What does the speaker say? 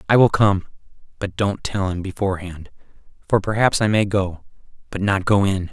I will come, but don't tell him beforehand, for perhaps I may go, but not go in.